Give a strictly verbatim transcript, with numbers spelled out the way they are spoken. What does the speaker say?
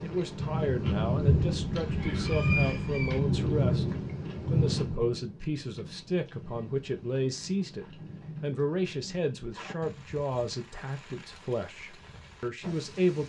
It was tired now, and it just stretched itself out for a moment's rest, when the supposed pieces of stick upon which it lay seized it, and voracious heads with sharp jaws attacked its flesh. She was able